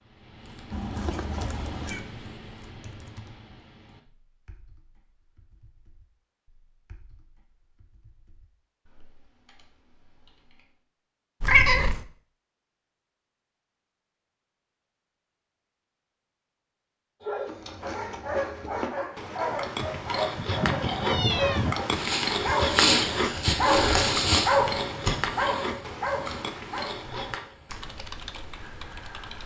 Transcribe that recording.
(no speech)